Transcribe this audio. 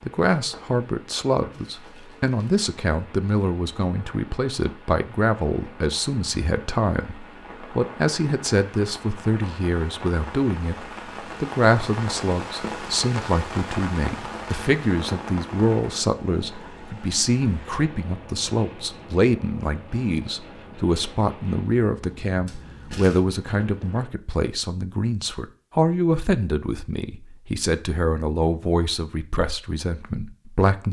The grass harbored slugs, and on this account the miller was going to replace it by gravel as soon as he had time. But as he had said this for 30 years without doing it, the grass and the slugs seemed likely to remain. The figures of these rural sutlers could be seen creeping up the slopes, laden like bees, to a spot in the rear of the camp where there was a kind of marketplace on the greensward. "Are you offended with me?" he said to her in a low voice of repressed resentment. Black